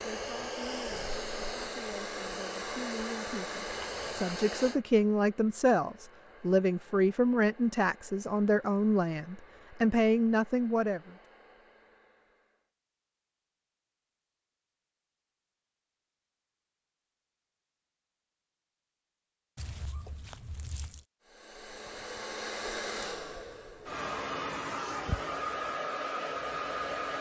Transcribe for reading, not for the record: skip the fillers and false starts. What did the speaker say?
The copy or the population were the 2,000,000 people, subjects of the king like themselves, living free from rent and taxes on their own land, and paying nothing whatever.